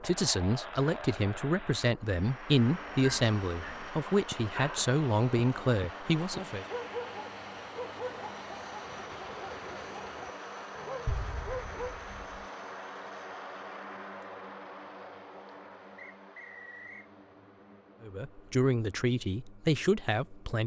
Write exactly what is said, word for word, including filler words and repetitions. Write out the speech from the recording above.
Citizens elected him to represent them in the assembly, of which he had so long been clerk. He was a fit. During the treaty, they should have plenty